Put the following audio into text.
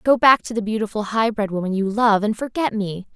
Go back to the beautiful hybrid woman you love and forget me.